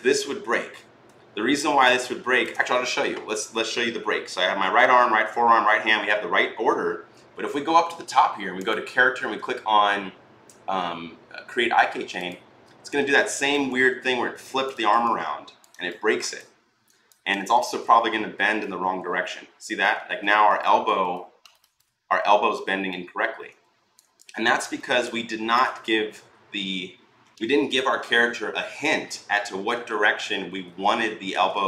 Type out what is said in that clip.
this would break. The reason why this would break, actually I'll just show you. Let's show you the break. So I have my right arm, right forearm, right hand. We have the right order. But if we go up to the top here and we go to character and we click on create IK chain, it's going to do that same weird thing where it flipped the arm around and it breaks it. And it's also probably going to bend in the wrong direction. See that? Like now our elbow's bending incorrectly. And that's because we didn't give our character a hint as to what direction we wanted the elbow